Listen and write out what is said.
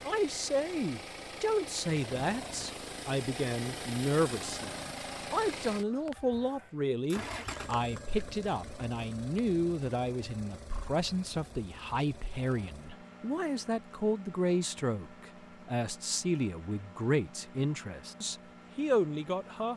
I say, don't say that, I began nervously. I've done an awful lot, really. I picked it up, and I knew that I was in the presence of the Hyperion. Why is that called the Grey Stroke? Asked Celia with great interest. He only got half